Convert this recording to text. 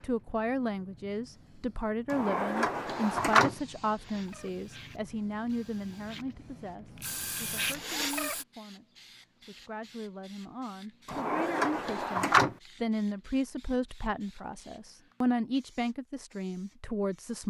to acquire languages, departed or living, in spite of such obstinacies as he now knew them inherently to possess, was a Herculean performance, which gradually led him on to a greater interest in it than in the presupposed patent process. When on each bank of the stream, towards the small